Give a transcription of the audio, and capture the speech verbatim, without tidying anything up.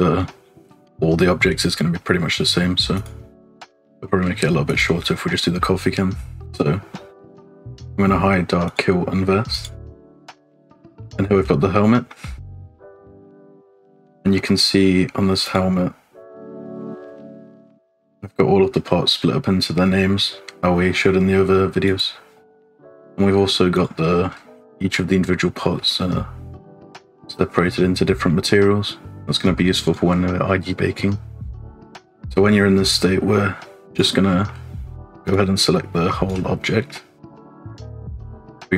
uh, all the objects is going to be pretty much the same, so we'll probably make it a little bit shorter if we just do the coffee can. So I'm going to hide our kilt and vest. And here we've got the helmet. And you can see on this helmet, I've got all of the parts split up into their names, how we showed in the other videos. And we've also got the each of the individual parts uh, separated into different materials. That's going to be useful for when we're I D baking. So when you're in this state, we're just going to go ahead and select the whole object.